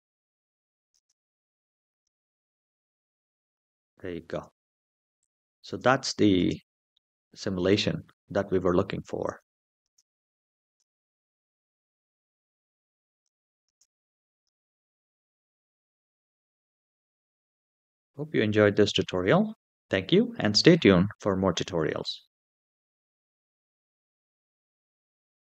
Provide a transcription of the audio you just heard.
There you go. So that's the simulation that we were looking for. Hope you enjoyed this tutorial. Thank you, and stay tuned for more tutorials.